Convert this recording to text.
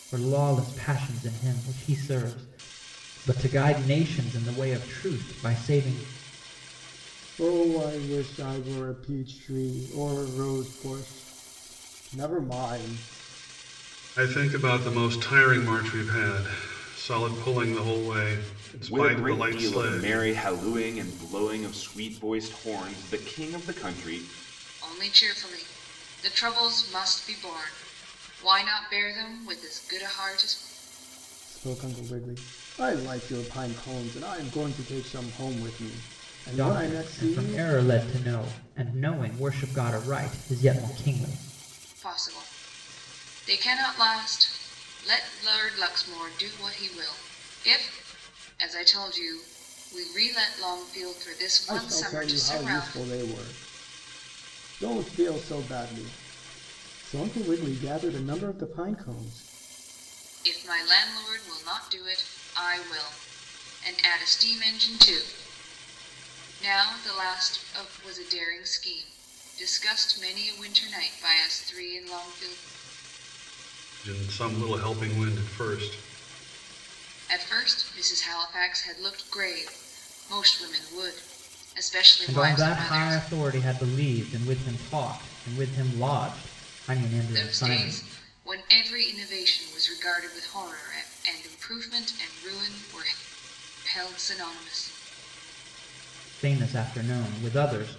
or lawless passions in him which he serves, but to guide nations in the way of truth by saving. Oh, I wish I were a peach tree or a rose bush. Never mind. I think about the most tiring march we've had. Solid pulling the whole way, in spite of the light sleigh. With a great deal of merry hallooing and blowing of sweet-voiced horns, the king of the country... Only cheerfully. The troubles must be borne. Why not bear them with as good a heart as... Spoke Uncle Wiggily. I like your pine cones, and I am going to take some home with me. And when I next see you... From error led to know, and knowing worship God aright is yet more kingly. Possible. They cannot last. Let Lord Luxmore do what he will. If, as I told you, we re-let Longfield for this one summer to sit around... I shall tell you how useful they were. Don't feel so badly. So Uncle Wiggily gathered a number of the pine cones. If my landlord will not do it, I will. And add a steam engine too. Now the last was a daring scheme, discussed many a winter night by us three in Longfield. And some little helping wind at first. At first, Mrs. Halifax had looked grave. Most women would, especially wives and mothers. And on that high authority had believed, and with him talked, and with him lodged. Those days, when every innovation was regarded with horror, and improvement and ruin were held synonymous. Famous after known, with others,